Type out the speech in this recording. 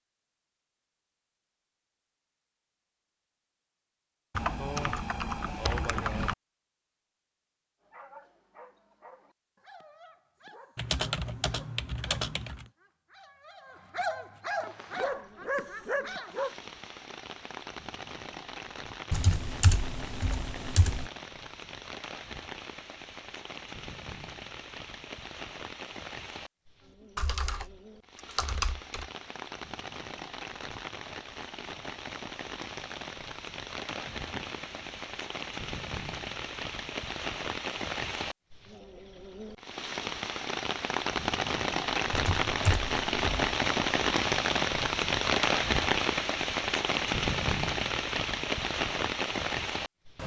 banyak.